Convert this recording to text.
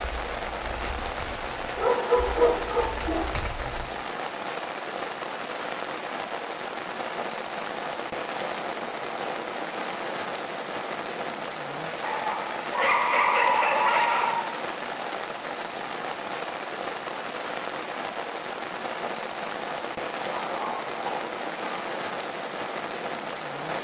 (no speech)